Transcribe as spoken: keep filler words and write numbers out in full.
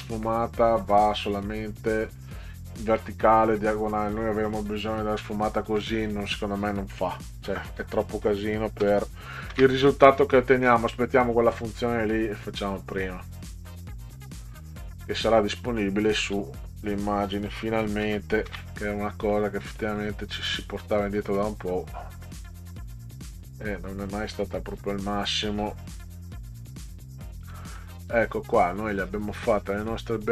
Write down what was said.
sfumata va solamente verticale, diagonale. Noi avevamo bisogno della sfumata così, non, secondo me non fa, cioè è troppo casino per il risultato che otteniamo. Aspettiamo quella funzione lì e facciamo prima, che sarà disponibile sulle immagini finalmente, che è una cosa che effettivamente ci si portava indietro da un po' e non è mai stata proprio il massimo. Ecco qua, noi le abbiamo fatte le nostre